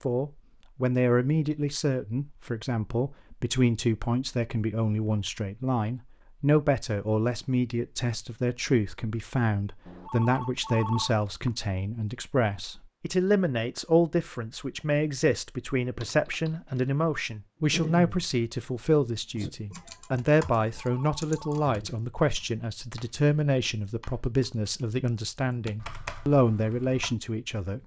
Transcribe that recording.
4. When they are immediately certain, for example, between 2 points there can be only one straight line, no better or less immediate test of their truth can be found than that which they themselves contain and express. It eliminates all difference which may exist between a perception and an emotion. We shall now proceed to fulfil this duty, and thereby throw not a little light on the question as to the determination of the proper business of the understanding, alone their relation to each other